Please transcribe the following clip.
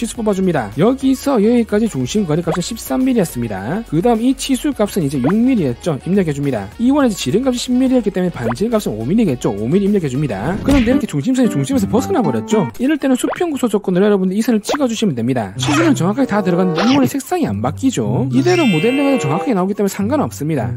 치수 뽑아줍니다. 여기서 여기까지 중심 거리값이 13mm였습니다. 그 다음 이 치수값은 이제 6mm였죠. 입력해줍니다. 이번에 이제 지름값이 10mm였기 때문에 반지름값은 5mm겠죠. 5mm 입력해줍니다. 그런데 이렇게 중심선이 중심에서 벗어나버렸죠. 이럴 때는 수평 구조 조건으로 여러분들 이 선을 찍어주시면 됩니다. 치수는 정확하게 다 들어갔는데 이번에 색상이 안 바뀌죠. 이대로 모델링은 정확하게 나오기 때문에 상관없습니다.